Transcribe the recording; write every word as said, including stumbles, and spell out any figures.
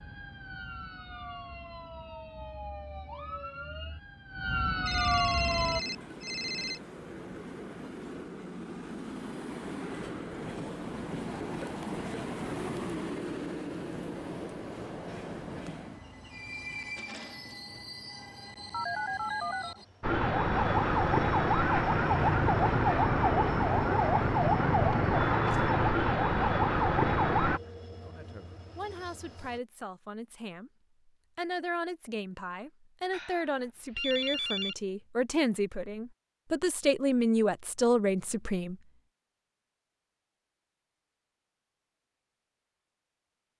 Would pride itself on its ham, another on its game pie, and a third on its superior fruity or tansy pudding. But the stately minuet still reigned supreme.